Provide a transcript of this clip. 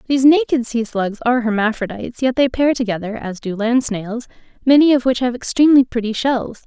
These naked sea slugs are hermaphrodites, yet they pair together, as do land snails, many of which have extremely pretty shells.